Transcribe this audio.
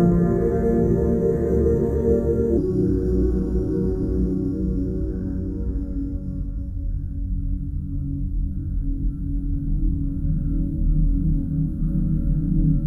(no speech)